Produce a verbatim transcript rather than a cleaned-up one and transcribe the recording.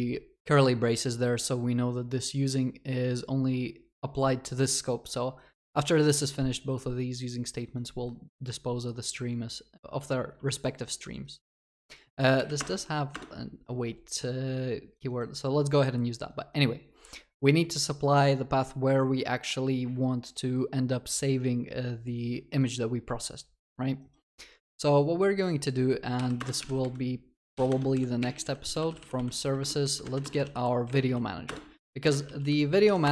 curly braces there, so we know that this using is only applied to this scope. So after this is finished, both of these using statements will dispose of the stream as, of their respective streams. Uh, this does have an await uh, keyword, so let's go ahead and use that. But anyway, we need to supply the path where we actually want to end up saving uh, the image that we processed, right? So what we're going to do, and this will be probably the next episode from services, let's get our video manager, because the video manager